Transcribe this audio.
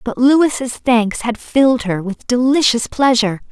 but Louis's thanks had filled her with delicious pleasure.